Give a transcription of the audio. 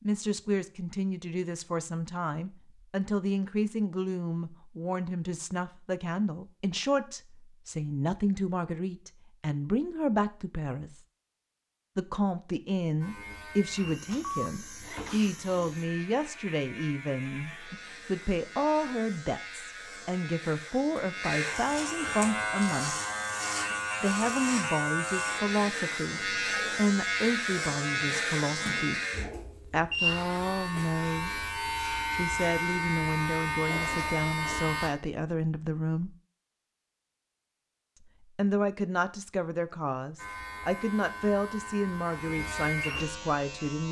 Mr. Squeers continued to do this for some time, until the increasing gloom warned him to snuff the candle. In short, say nothing to Marguerite, and bring her back to Paris. The Comte d'In, if she would take him, he told me yesterday even, would pay all her debts and give her 4,000 or 5,000 francs a month. The heavenly bodies is philosophy, and the earthly bodies is philosophy. After all, no, she said, leaving the window and going to sit down on the sofa at the other end of the room. And though I could not discover their cause, I could not fail to see in Marguerite signs of disquietude and